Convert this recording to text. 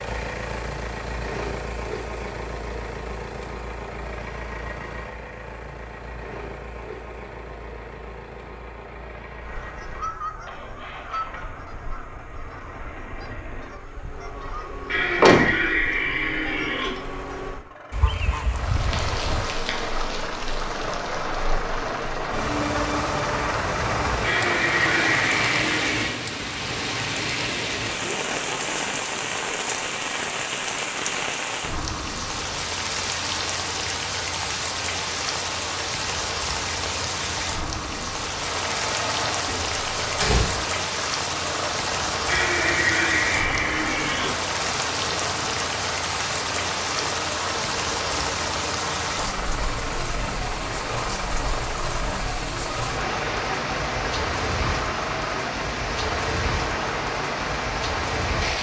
(no speech)